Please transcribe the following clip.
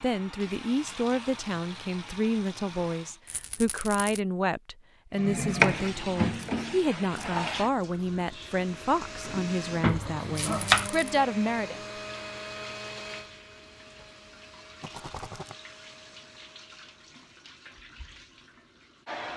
Then through the east door of the town came 3 little boys, who cried and wept, and this is what they told. He had not gone far when he met Friend Fox on his rounds that way. Ripped out of Meredith.